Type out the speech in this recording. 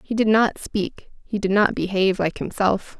He did not speak. He did not behave like himself.